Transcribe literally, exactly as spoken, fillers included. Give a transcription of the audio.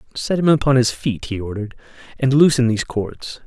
Set him upon his feet, he ordered, and loosen these cords.